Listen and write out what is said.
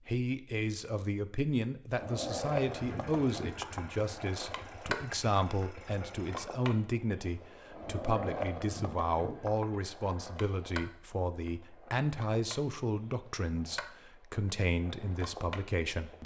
He is of the opinion that the society owes it to justice, to example, and to its own dignity to publicly disavow all responsibility for the anti-social doctrines contained in this publication.